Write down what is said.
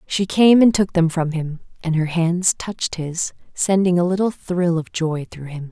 She came and took them from him, and her hands touched his, sending a little thrill of joy through him.